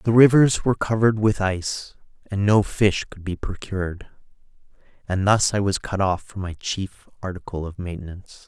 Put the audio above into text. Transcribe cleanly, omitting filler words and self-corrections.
The rivers were covered with ice, and no fish could be procured, and thus I was cut off from my chief article of maintenance.